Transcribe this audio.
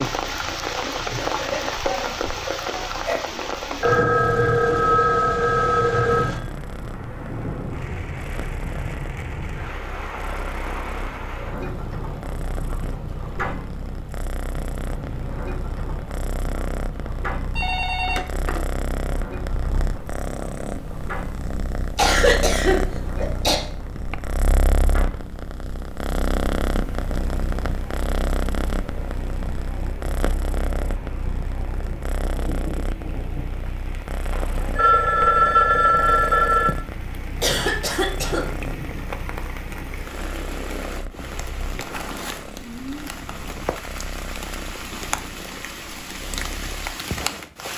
(no speech)